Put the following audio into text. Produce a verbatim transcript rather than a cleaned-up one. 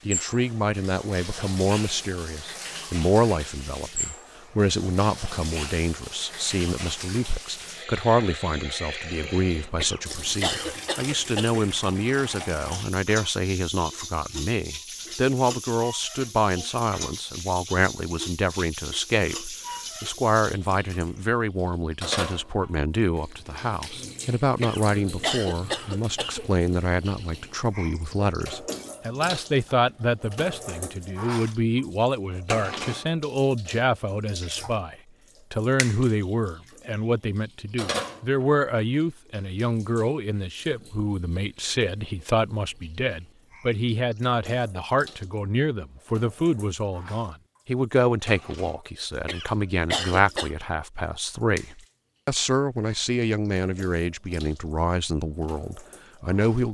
The intrigue might in that way become more mysterious and more life-enveloping, whereas it would not become more dangerous, seeing that Mister Lupex could hardly find himself to be aggrieved by such a proceeding. I used to know him some years ago, and I dare say he has not forgotten me. Then, while the girls stood by in silence, and while Grantley was endeavoring to escape, the squire invited him very warmly to send his portmanteau up to the house. And about not writing before, I must explain that I had not liked to trouble you with letters. At last they thought that the best thing to do would be, while it was dark, to send old Jaff out as a spy, to learn who they were and what they meant to do. There were a youth and a young girl in the ship who the mate said he thought must be dead, but he had not had the heart to go near them, for the food was all gone. He would go and take a walk, he said, and come again exactly at half past three. Yes, sir, when I see a young man of your age beginning to rise in the world, I know he'll